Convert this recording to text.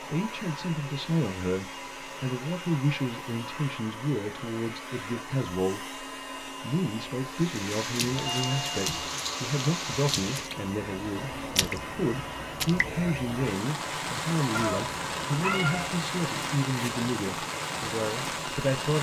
Each had something to say on her, and of what her wishes and intentions were towards Edgar Caswall. Minnie spoke bitterly of him in every aspect. She had not forgotten, and never would, never could, the occasion when, a time nearer, the woman had consorted even with the nigger, although, for that God